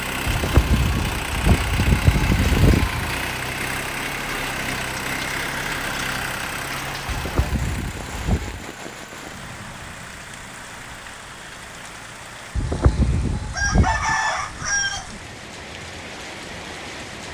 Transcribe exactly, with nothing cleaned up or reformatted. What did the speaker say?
(no speech)